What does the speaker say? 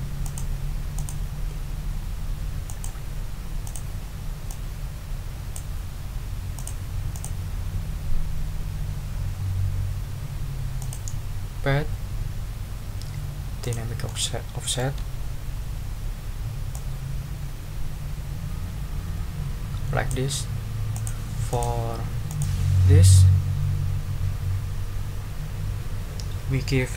Path, dynamic offset, like this. For this we give